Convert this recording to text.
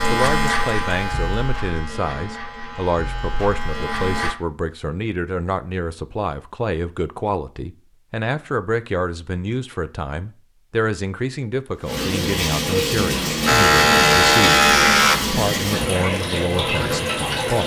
The largest clay banks are limited in size. A large proportion of the places where bricks are needed are not near a supply of clay of good quality, and after a brickyard has been used for a time, there is increasing difficulty in getting out the material, part in the form of the lower parts of concrete.